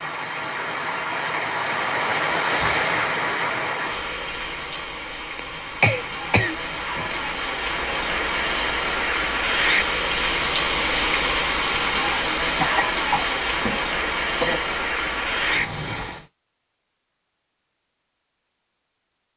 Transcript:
(no speech)